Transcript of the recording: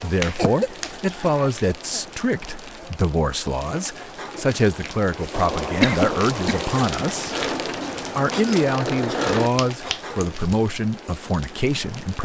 Therefore, it follows that strict divorce laws, such as the clerical propaganda urges upon us, are in reality laws for the promotion of fornication in